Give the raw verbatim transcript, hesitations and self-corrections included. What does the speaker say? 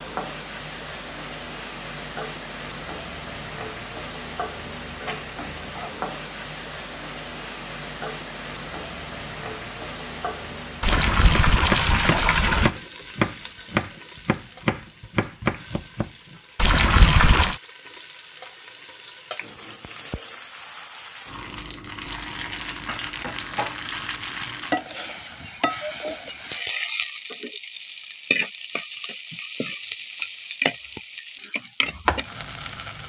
(no speech)